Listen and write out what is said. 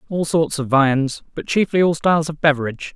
all sorts of viands, but chiefly all styles of beverage,